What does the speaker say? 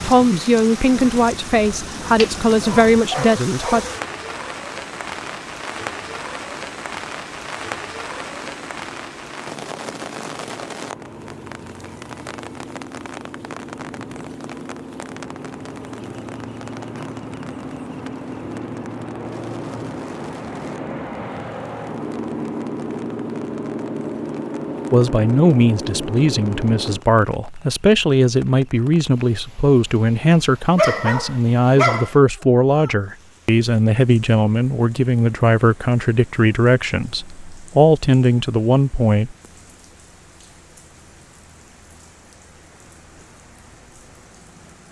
Holmes' young pink and white face had its colours very much deadened by was by no means displeasing to Mrs. Bartle, especially as it might be reasonably supposed to enhance her consequence in the eyes of the first-floor lodger. These and the heavy gentleman were giving the driver contradictory directions, all tending to the one point